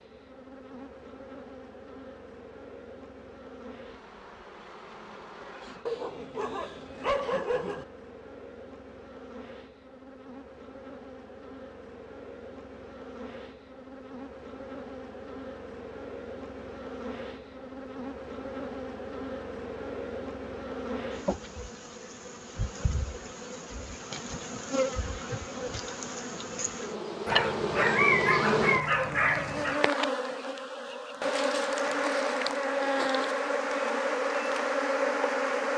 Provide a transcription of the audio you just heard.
(no speech)